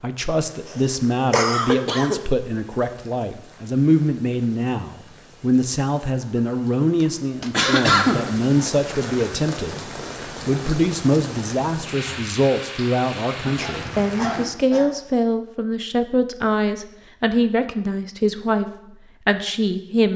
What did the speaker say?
I trust that this matter will be at once put in a correct light as a movement made now, when the South has been erroneously informed that none such would be attempted, would produce most disastrous results throughout our country. Then the scales fell from the shepherd's eyes, and he recognized his wife, and she him.